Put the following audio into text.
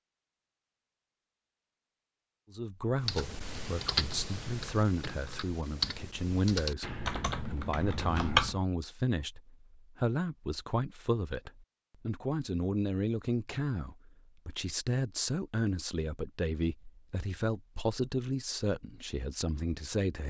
Balls of gravel were constantly thrown at her through one of the kitchen windows, and by the time the song was finished, her lap was quite full of it, and quite an ordinary-looking cow, but she stared so earnestly up at Davy that he felt positively certain she had something to say to